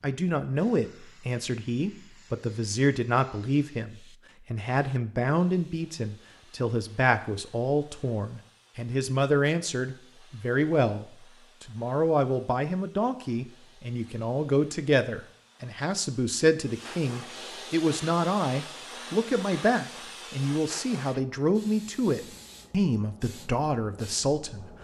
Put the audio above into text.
"I do not know it," answered he. But the vizier did not believe him, and had him bound and beaten till his back was all torn. And his mother answered, "Very well. Tomorrow I will buy him a donkey, and you can all go together." And Hassebu said to the king, "It was not I. Look at my back, and you will see how they drove me to it." The name of the daughter of the Sultan